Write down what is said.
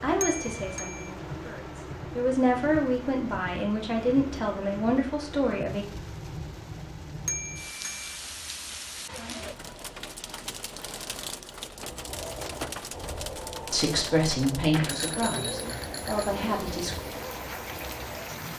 I was to say something about birds. There was never a week went by in which I didn't tell them a wonderful story of a... Expressing painful surprise, or they hadn't